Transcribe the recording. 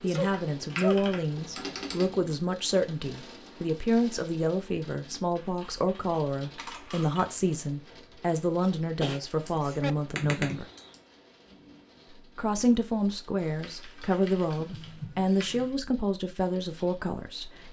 The inhabitants of New Orleans look with as much certainty for the appearance of the yellow fever, smallpox, or cholera in the hot season, as the Londoner does for fog in the month of November. Crossing to form squares covered the robe, and the shield was composed of feathers of 4 colours,